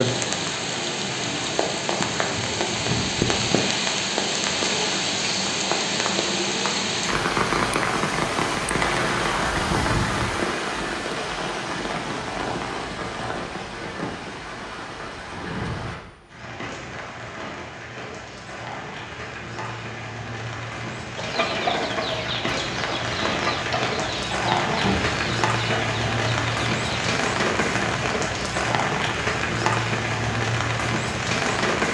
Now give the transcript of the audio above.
(no speech)